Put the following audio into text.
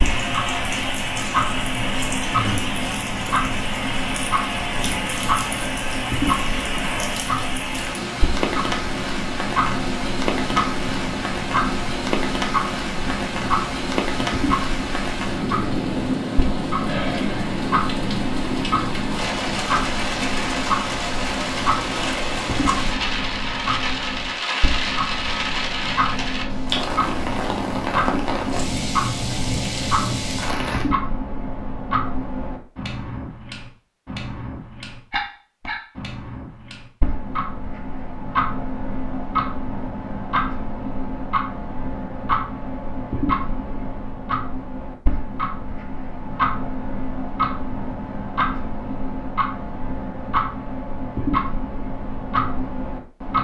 (no speech)